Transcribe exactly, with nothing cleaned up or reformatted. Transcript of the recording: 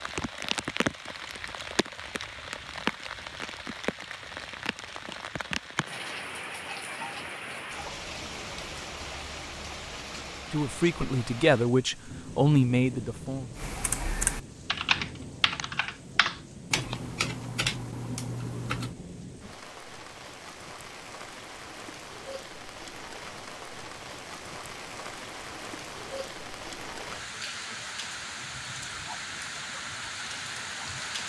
Do it frequently together, which only made the deformity.